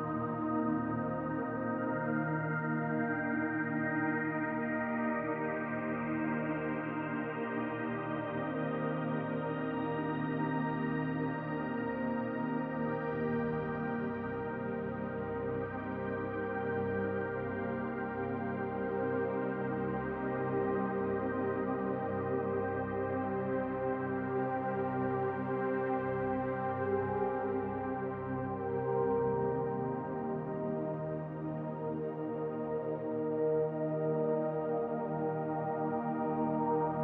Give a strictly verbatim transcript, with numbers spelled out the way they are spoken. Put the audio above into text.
(no speech)